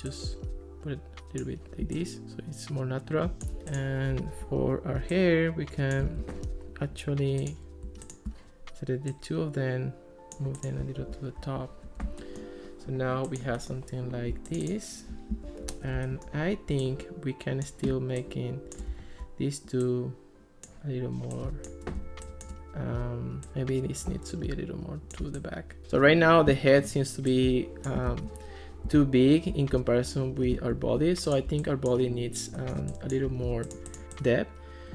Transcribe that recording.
just put it a little bit like this so it's more natural. And for our hair, we can actually select the two of them, move them a little to the top. So now we have something like this, and I think we can still making these two a little more, maybe this needs to be a little more to the back. So right now the head seems to be too big in comparison with our body, so I think our body needs a little more depth.